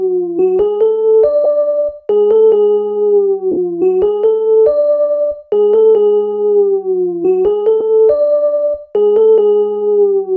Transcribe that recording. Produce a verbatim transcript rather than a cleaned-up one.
(no speech)